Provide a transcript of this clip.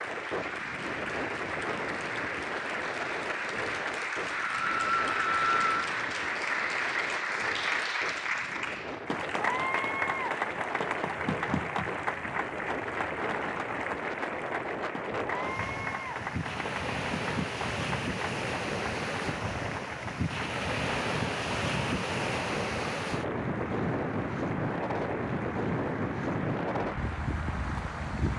(no speech)